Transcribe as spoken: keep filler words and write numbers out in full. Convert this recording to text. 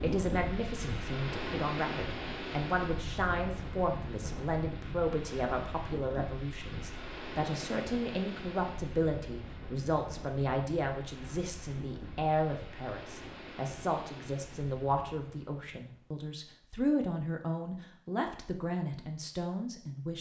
It is a magnificent theme to put on record, and one which shines forth in the splendid probity of our popular revolutions, that a certain incorruptibility results from the idea which exists in the air of Paris, as salt exists in the water of the ocean. Threw it on her own, left the granite and stones, and wished